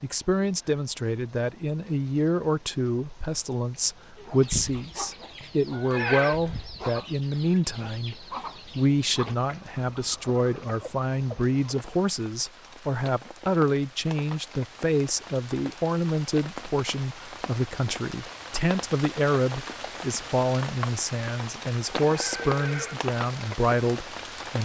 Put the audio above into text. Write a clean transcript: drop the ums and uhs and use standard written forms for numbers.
Experience demonstrated that in a year or two pestilence would cease. It were well that in the meantime we should not have destroyed our fine breeds of horses, or have utterly changed the face of the ornamented portion of the country. The tent of the Arab is fallen in the sands, and his horse spurns the ground unbridled and